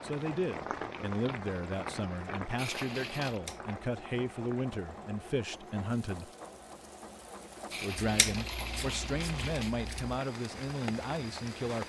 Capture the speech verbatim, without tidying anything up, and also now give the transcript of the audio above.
So they did, and lived there that summer, and pastured their cattle, and cut hay for the winter, and fished and hunted. Or dragons, or strange men might come out of this inland ice and kill our